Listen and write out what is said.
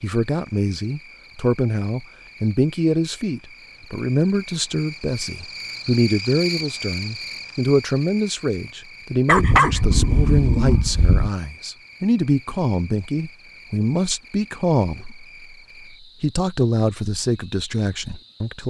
He forgot Maisie, Torpenhow, and Binky at his feet, but remembered to stir Bessie, who needed very little stirring, into a tremendous rage, that he might watch the smoldering lights in her eyes. "We need to be calm, Binky. We must be calm." He talked aloud for the sake of distraction, till